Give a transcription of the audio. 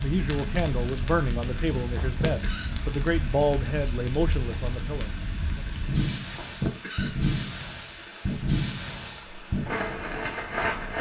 The usual candle was burning on the table near his bed, but the great bald head lay motionless on the pillow.